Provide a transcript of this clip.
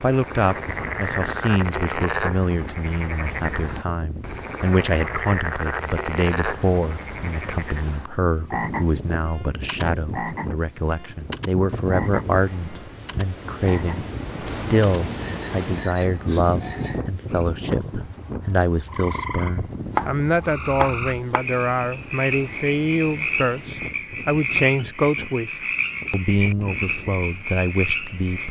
If I looked up, I saw scenes which were familiar to me in my happier time, and which I had contemplated but the day before in the company of her who was now but a shadow in the recollection. They were forever ardent and craving. Still I desired love and fellowship, and I was still spurned. I'm not at all vain, but there are mighty few birds I would change coats with. Being overflowed that I wished to be